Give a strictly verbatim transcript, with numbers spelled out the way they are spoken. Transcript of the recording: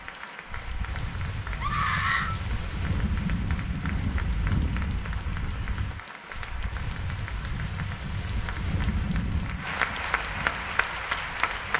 (no speech)